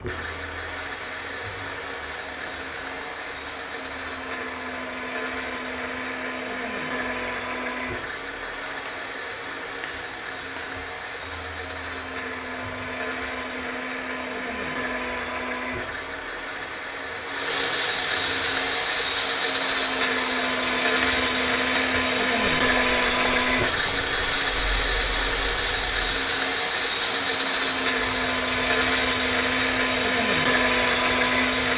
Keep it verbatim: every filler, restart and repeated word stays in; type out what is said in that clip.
(no speech)